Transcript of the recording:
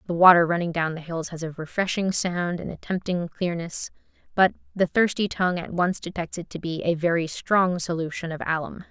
The water running down the hills has a refreshing sound and a tempting clearness, but the thirsty tongue at once detects it to be a very strong solution of alum.